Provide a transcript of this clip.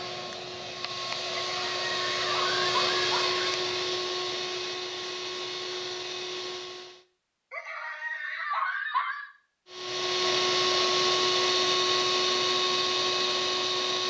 (no speech)